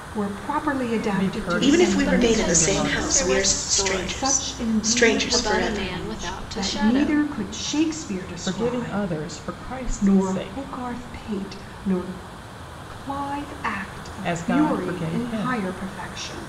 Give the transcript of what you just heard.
were properly adapted to even if we remain in the same house, we are strangers forever. That neither could Shakespeare describe, forgetting others for Christ's nor sake, Hogarth paint, nor Clive act of fury in higher perfection.